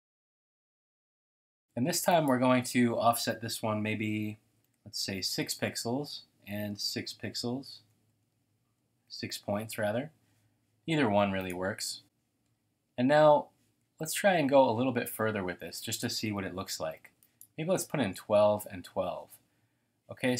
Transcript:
And this time we're going to offset this one maybe, let's say 6 pixels and 6 pixels, 6 points rather. Either one really works. And now let's try and go a little bit further with this just to see what it looks like. Maybe let's put in 12 and 12. Okay,